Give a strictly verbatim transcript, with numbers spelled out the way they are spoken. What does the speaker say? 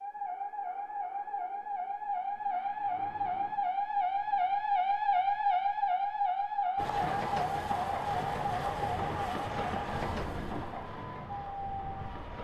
(no speech)